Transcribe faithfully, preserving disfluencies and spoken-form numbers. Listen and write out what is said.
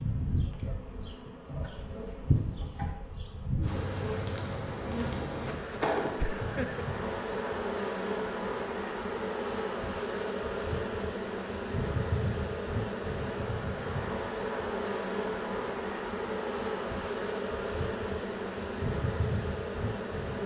(no speech)